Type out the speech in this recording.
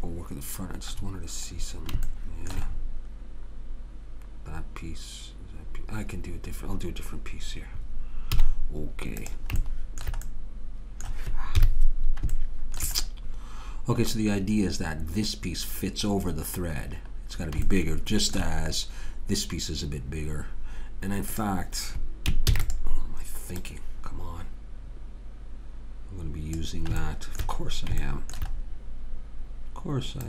I'll work in the front. I just wanted to see some. Yeah. That piece. I can do a different. I'll do a different piece here. Okay. Okay, so the idea is that this piece fits over the thread. It's got to be bigger, just as this piece is a bit bigger. And in fact, what am I thinking? Come on. I'm going to be using that. Of course I am. Of course I